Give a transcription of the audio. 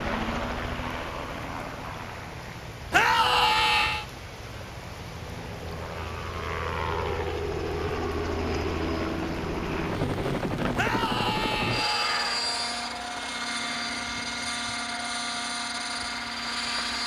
(no speech)